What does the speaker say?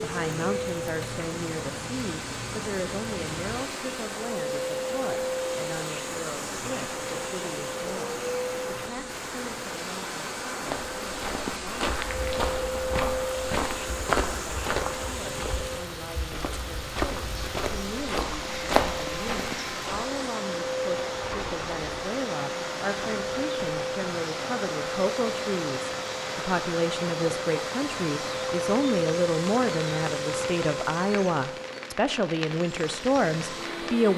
High mountains are so near the sea that there is only a narrow strip of land at the foot, and on this narrow strip the city is built. The tracks turn to the mountain all along this coast strip of Venezuela are plantations generally covered with cocoa trees. The population of this great country is only a little more than that of the state of Iowa. Especially in winter storms, be aware